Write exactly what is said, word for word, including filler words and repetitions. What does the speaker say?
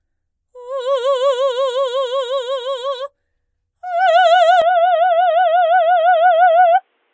(no speech)